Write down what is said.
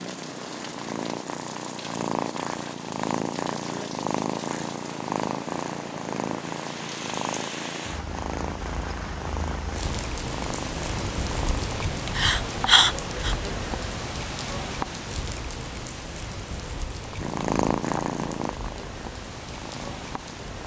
(no speech)